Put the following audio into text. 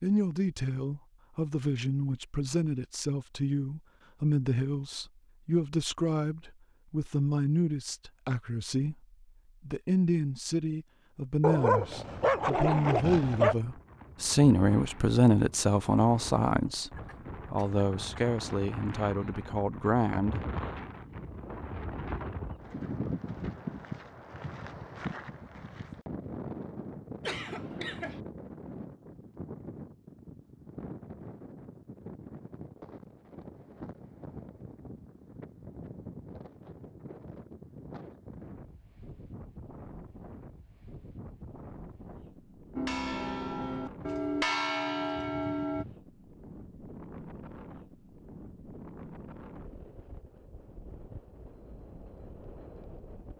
In your detail of the vision which presented itself to you amid the hills, you have described, with the minutest accuracy, the Indian city of Benares upon the Holy River. Scenery which presented itself on all sides, although scarcely entitled to be called grand.